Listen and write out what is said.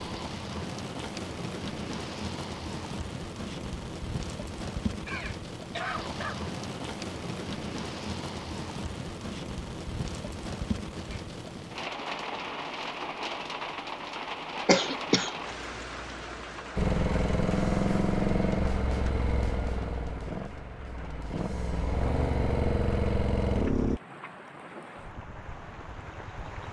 (no speech)